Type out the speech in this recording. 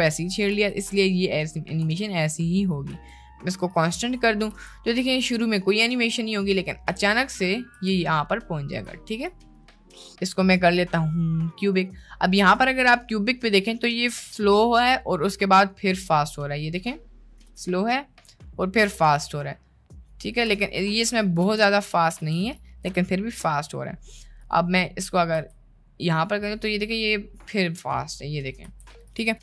वैसे ही छेड़ लिया, इसलिए ये एनिमेशन ऐसी ही होगी। मैं इसको कांस्टेंट कर दूं तो देखिए शुरू में कोई एनिमेशन नहीं होगी, लेकिन अचानक से ये यहाँ पर पहुंच जाएगा। ठीक है, इसको मैं कर लेता हूँ क्यूबिक। अब यहाँ पर अगर आप क्यूबिक पे देखें तो ये स्लो है और उसके बाद फिर फास्ट हो रहा है। ये देखें स्लो है और फिर फास्ट हो रहा है। ठीक है, लेकिन ये इसमें बहुत ज़्यादा फास्ट नहीं है, लेकिन फिर भी फास्ट हो रहा है। अब मैं इसको अगर यहाँ पर करूँ तो ये देखें ये फिर फास्ट है, ये देखें। ठीक है,